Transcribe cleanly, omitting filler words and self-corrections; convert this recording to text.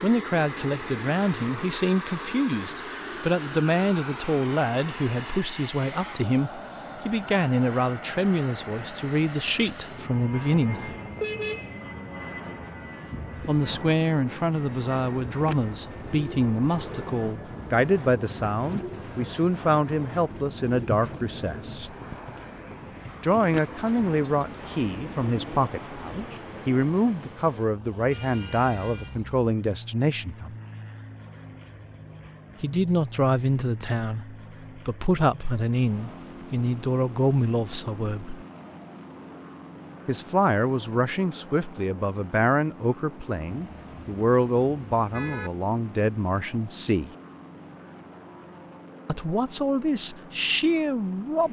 When the crowd collected round him, he seemed confused, but at the demand of the tall lad who had pushed his way up to him, he began in a rather tremulous voice to read the sheet from the beginning. On the square in front of the bazaar were drummers beating the muster call. Guided by the sound, we soon found him helpless in a dark recess. Drawing a cunningly wrought key from his pocket pouch, he removed the cover of the right-hand dial of the controlling destination company. He did not drive into the town, but put up at an inn in the Dorogomilov suburb. His flyer was rushing swiftly above a barren ochre plain, the world-old bottom of a long-dead Martian sea. But what's all this sheer rubbish?